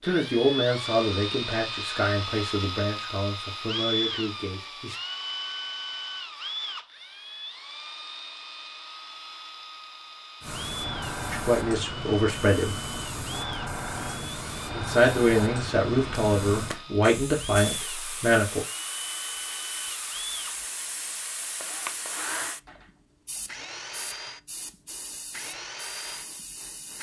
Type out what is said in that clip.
Soon as the old man saw the vacant patch of sky in place of the branch column so familiar to his gaze, he whiteness overspread him. Inside the railing sat Ruth Tolliver, white and defiant, manacled.